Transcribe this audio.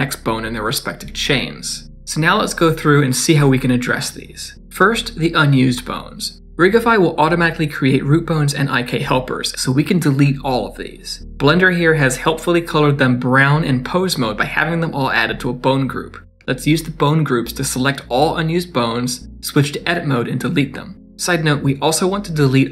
next bone in their respective chains. So now let's go through and see how we can address these. First, the unused bones. Rigify will automatically create root bones and IK helpers, so we can delete all of these. Blender here has helpfully colored them brown in pose mode by having them all added to a bone group. Let's use the bone groups to select all unused bones, switch to edit mode and delete them. Side note, we also want to delete